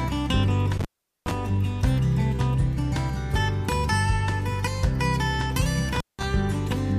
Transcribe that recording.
(no speech)